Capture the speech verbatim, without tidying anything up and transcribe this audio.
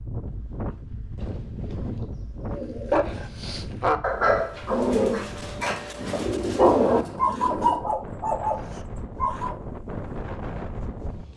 (no speech)